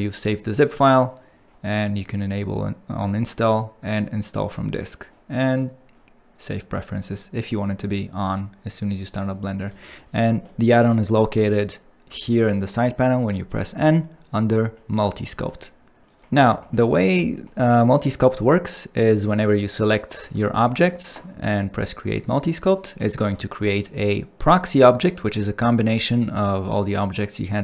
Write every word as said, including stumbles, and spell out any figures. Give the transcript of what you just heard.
You save the zip file and you can enable on install and install from disk, and save preferences if you want it to be on as soon as you start up Blender. And the add-on is located here in the side panel when you press N under Multi-Scoped. Now, the way uh, Multi-Scoped works is whenever you select your objects and press Create Multi-Scoped, it's going to create a proxy object, which is a combination of all the objects you had